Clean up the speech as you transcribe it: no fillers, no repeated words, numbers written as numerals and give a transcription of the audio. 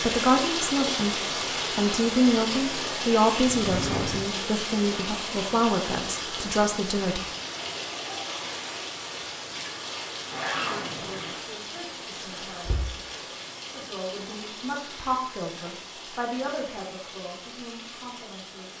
But the garden was not empty. On tea being over, we all busied ourselves in lifting the flower beds to dress the dinner table. The floor would be much talked over by the other tablecloths in whom confidences